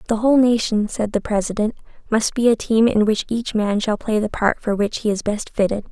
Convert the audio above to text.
"The whole nation," said the president, "must be a team in which each man shall play the part for which he is best fitted.